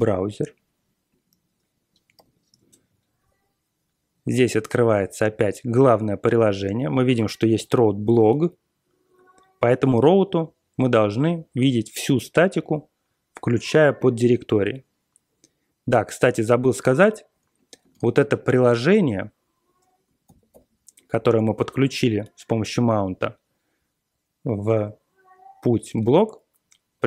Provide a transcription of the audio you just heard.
браузер. Здесь открывается опять главное приложение. Мы видим, что есть route-блог. По этому роуту мы должны видеть всю статику, включая поддиректории. Да, кстати, забыл сказать, вот это приложение, которое мы подключили с помощью маунта в путь блок,